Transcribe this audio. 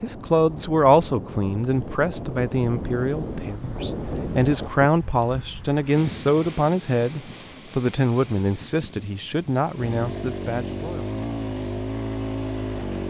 His clothes were also cleaned and pressed by the imperial tailors, and his crown polished and again sewed upon his head, for the Tin Woodman insisted he should not renounce this badge of royalty.